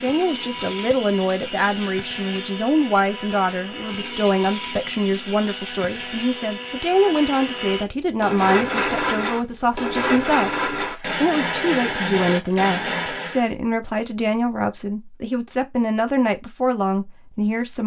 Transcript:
Daniel was just a little annoyed at the admiration which his own wife and daughter were bestowing on the Specksioneer's wonderful stories, and he said, but Daniel went on to say that he did not mind if he stepped over with the sausages himself, and it was too late to do anything else. He said, in reply to Daniel Robson, that he would step in another night before long and hear some